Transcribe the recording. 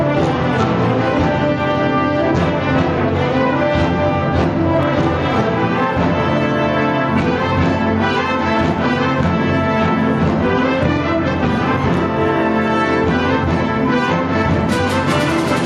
(no speech)